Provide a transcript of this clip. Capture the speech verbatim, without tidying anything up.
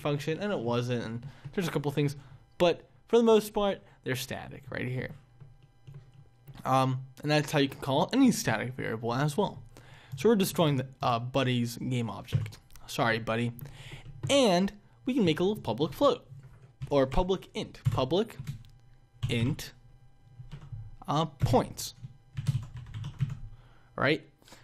function, and it wasn't, and there's a couple things, but for the most part, they're static right here. Um, and that's how you can call any static variable as well. So we're destroying the uh, buddy's game object. Sorry, buddy. And we can make a little public float, or public int. Public int uh, points. Right?